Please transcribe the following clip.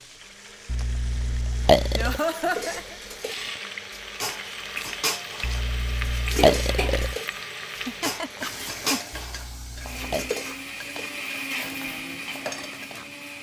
(no speech)